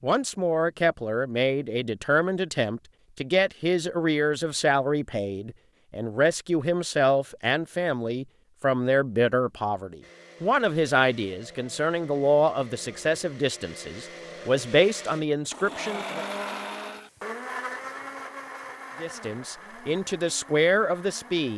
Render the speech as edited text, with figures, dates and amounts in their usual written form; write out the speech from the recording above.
Once more, Kepler made a determined attempt to get his arrears of salary paid and rescue himself and family from their bitter poverty. One of his ideas concerning the law of the successive distances was based on the inscription distance into the square of the speed